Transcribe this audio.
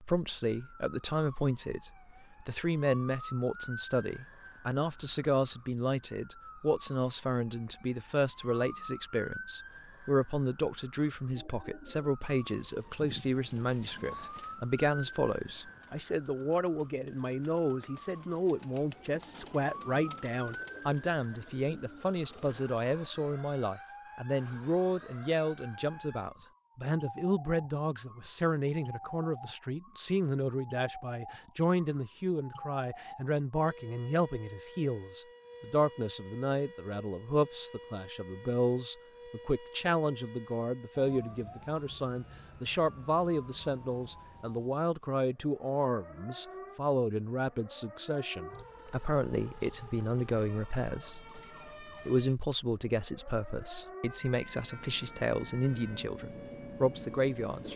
Promptly, at the time appointed, the three men met in Watson's study, and after cigars had been lighted, Watson asked Farrington to be the first to relate his experience, whereupon the doctor drew from his pocket several pages of closely written manuscript and began as follows. I said the water will get in my nose. He said no, it won't, just squat right down. I'm damned if he ain't the funniest buzzard I ever saw in my life. And then he roared and yelled and jumped about. A band of ill-bred dogs that was serenading at a corner of the street, seeing the notary dash by, joined in the hue and cry and ran barking and yelping at his heels. The darkness of the night, the rattle of hoofs, the clash of the bells, the quick challenge of the guard, the failure to give the countersign, the sharp volley of the sentinels, and the wild cry to arms followed in rapid succession. Apparently, it had been undergoing repairs. It was impossible to guess its purpose. He makes out of fishes' tails and Indian children, robs the graveyards,